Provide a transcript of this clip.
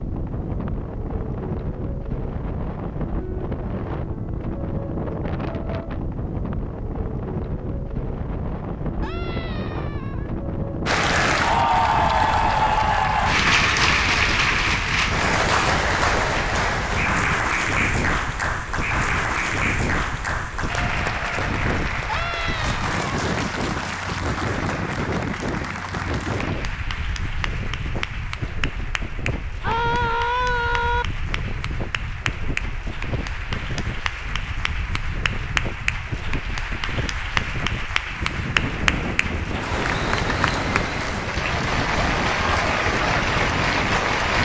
(no speech)